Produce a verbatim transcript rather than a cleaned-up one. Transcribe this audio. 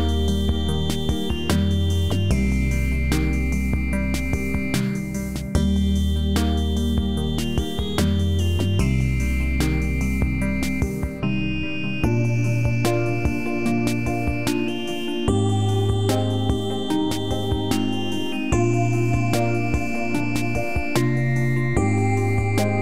(no speech)